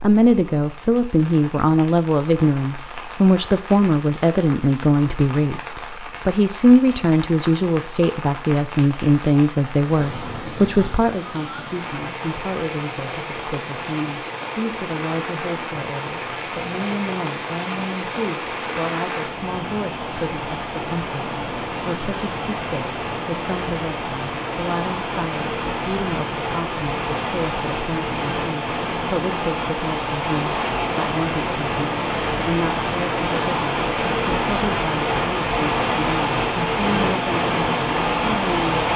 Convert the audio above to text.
A minute ago, Philip and he were on a level of ignorance, from which the former was evidently going to be raised. But he soon returned to his usual state of acquiescence in things as they were, which was partly constitutional and partly the result of his careful training. These were the larger wholesale orders, but many a man and woman too brought out their small hoards for the extra comfort, or purchased keepsakes with some of the rest, the latter silent, eating off the compliments which Philip had apparently received, but which they could not consume, not wanting to consume, having not cared to deliver, discovered by the tiny chance of meeting them, and saying with an accent of "Oh,